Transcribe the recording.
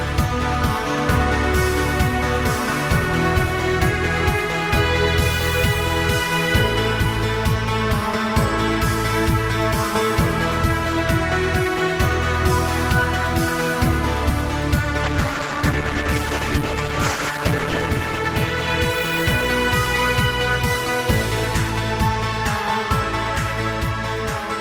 (no speech)